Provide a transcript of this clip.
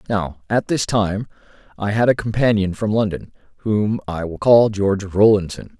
Now, at this time, I had a companion from London, whom I will call George Rowlandson.